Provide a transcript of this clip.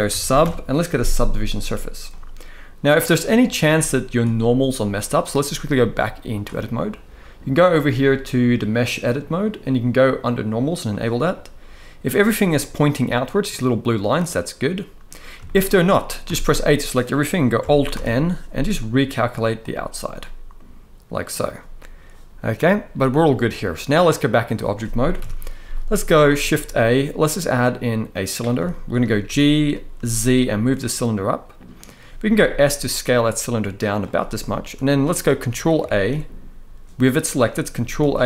sub, and let's get a subdivision surface. Now, if there's any chance that your normals are messed up, so let's just quickly go back into edit mode. You can go over here to the mesh edit mode, and you can go under normals and enable that. If everything is pointing outwards, these little blue lines, that's good. If they're not, just press A to select everything and go Alt-N and just recalculate the outside, like so. Okay, but we're all good here. So now let's go back into object mode. Let's go Shift A, let's just add in a cylinder. We're gonna go G, Z and move the cylinder up. We can go S to scale that cylinder down about this much. And then let's go Control A. With it selected, Control A